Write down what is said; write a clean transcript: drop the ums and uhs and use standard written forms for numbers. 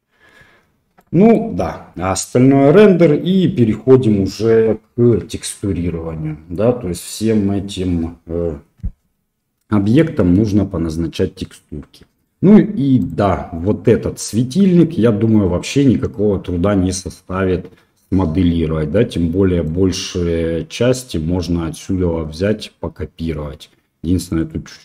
Ну да, остальное рендер, и переходим уже к текстурированию. Да, то есть всем этим объектам нужно поназначать текстурки. Ну и да, вот этот светильник, я думаю, вообще никакого труда не составит моделировать, да, тем более большие части можно отсюда взять, покопировать. Единственное, тут